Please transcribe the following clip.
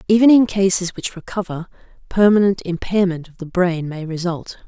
Even in cases which recover, permanent impairment of the brain may result.